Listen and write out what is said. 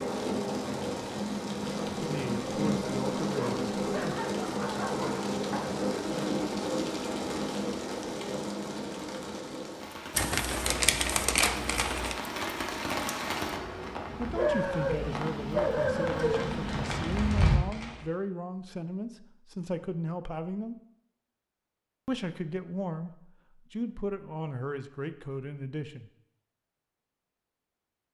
Don't you think I deserve a little consideration for concealing my very wrong sentiments, since I couldn't help having them? Wish I could get warm. Jude put on her his greatcoat in addition.